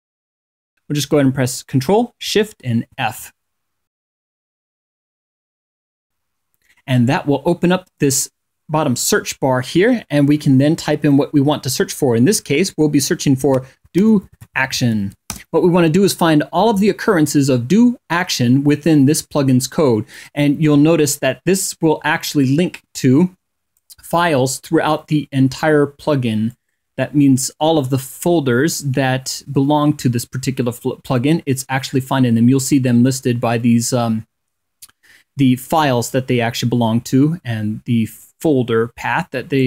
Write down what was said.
We'll just go ahead and press Control, Shift, and F. And that will open up this bottom search bar here, and we can then type in what we want to search for. In this case, we'll be searching for do action. What we want to do is find all of the occurrences of do action within this plugin's code. And you'll notice that this will actually link to files throughout the entire plugin. That means all of the folders that belong to this particular plugin, it's actually finding them. You'll see them listed by these the files that they actually belong to and the folder path that they